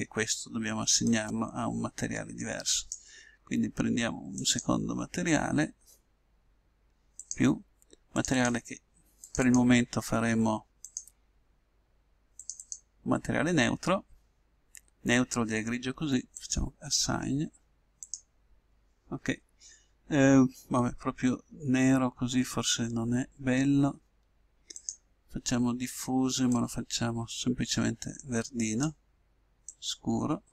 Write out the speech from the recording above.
e questo dobbiamo assegnarlo a un materiale diverso. Quindi prendiamo un secondo materiale più materiale che per il momento faremo materiale neutro di grigio così, facciamo assign, ok, vabbè, proprio nero così forse non è bello, facciamo diffuso ma lo facciamo semplicemente verdino scuro,